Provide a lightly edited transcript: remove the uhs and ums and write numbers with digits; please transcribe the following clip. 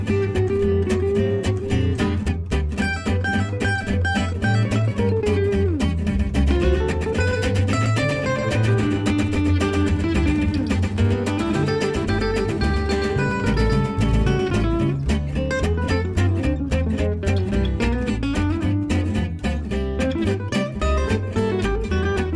(no speech)